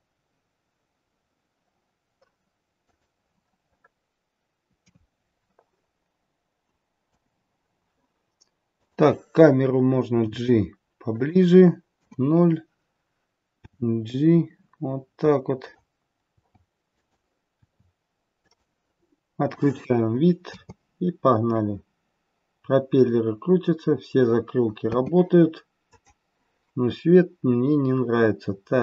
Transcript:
Так, камеру можно G поближе, 0, G, вот так вот. Отключаем вид и погнали. Пропеллеры крутятся, все закрылки работают, но свет мне не нравится. Так.